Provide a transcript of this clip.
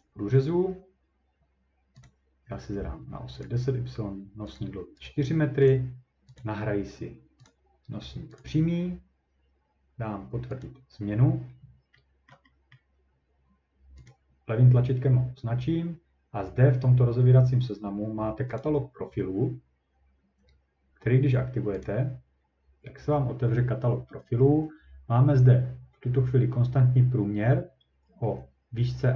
průřezu. Já si zadám na ose 10y, nosník dlouhý 4 metry, nahraji si nosník přímý, dám potvrdit změnu, levým tlačítkem ho označím a zde v tomto rozebíracím seznamu máte katalog profilů, který když aktivujete, tak se vám otevře katalog profilů. Máme zde v tuto chvíli konstantní průměr o výšce